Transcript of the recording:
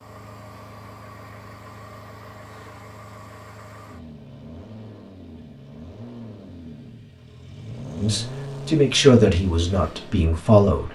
to make sure that he was not being followed.